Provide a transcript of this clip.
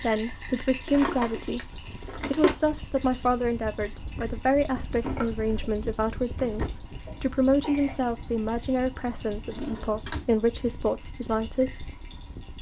Then, with resumed gravity, it was thus that my father endeavoured, by the very aspect and arrangement of outward things, to promote in himself the imaginary presence of the epoch in which his thoughts delighted.